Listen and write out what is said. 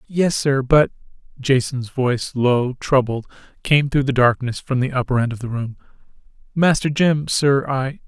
"Yes, sir, but—" Jason's voice, low, troubled, came through the darkness from the upper end of the room. "Master Jim, sir,